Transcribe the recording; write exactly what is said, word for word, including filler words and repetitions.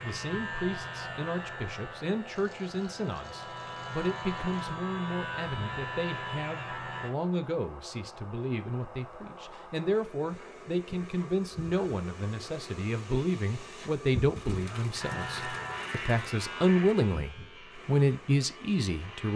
the same priests and archbishops and churches and synods, but it becomes more and more evident that they have long ago ceased to believe in what they preach, and therefore they can convince no one of the necessity of believing what they don't believe themselves. The taxes unwillingly when it is easy to